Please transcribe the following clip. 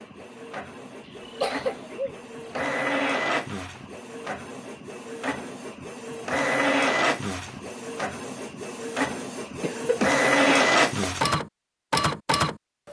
(no speech)